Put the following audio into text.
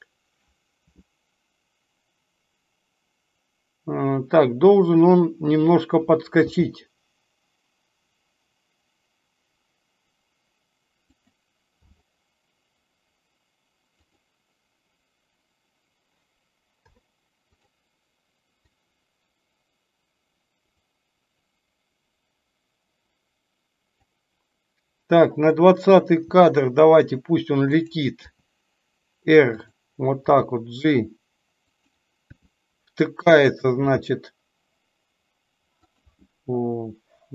Так, должен он немножко подскочить. Так, на 20-й кадр давайте, пусть он летит. R, вот так вот, G. Втыкается, значит,